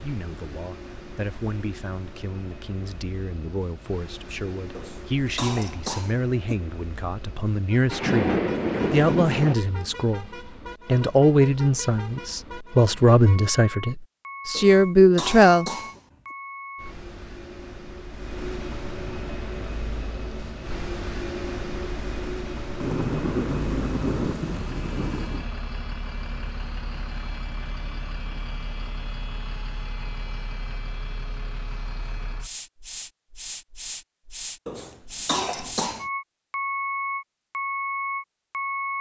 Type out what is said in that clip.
You know the law, that if one be found killing the king's deer in the royal forest of Sherwood, he or she may be summarily hanged when caught upon the nearest tree." The outlaw handed him the scroll, and all waited in silence whilst Robin deciphered it. "Sieur Boulatruelle."